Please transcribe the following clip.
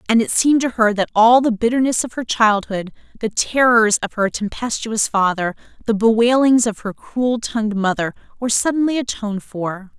and it seemed to her that all the bitterness of her childhood, the terrors of her tempestuous father, the bewailings of her cruel-tongued mother were suddenly atoned for.